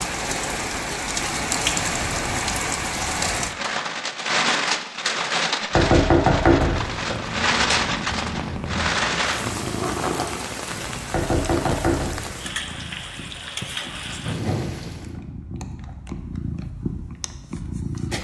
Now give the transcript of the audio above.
(no speech)